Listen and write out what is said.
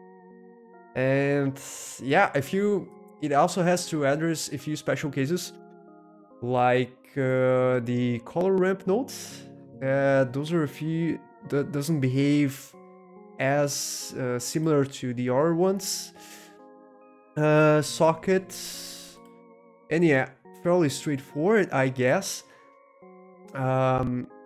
And yeah, it also has to address a few special cases, like the color ramp nodes. Those are a few that doesn't behave as similar to the other ones. Sockets, and yeah, fairly straightforward, I guess.